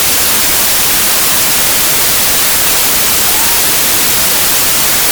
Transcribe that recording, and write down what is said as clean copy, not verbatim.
(no speech)